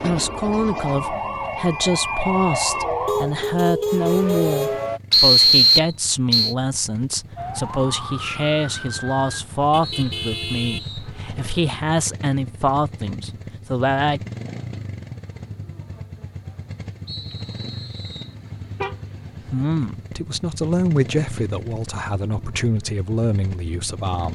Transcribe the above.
Raskolnikov had just paused and heard no more. Suppose he gets me lessons. Suppose he shares his lost farthings with me. If he has any farthings, so that I... It was not alone with Geoffrey that Walter had an opportunity of learning the use of arms.